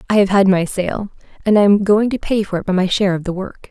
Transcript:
I have had my sale, and I am going to pay for it by my share of the work.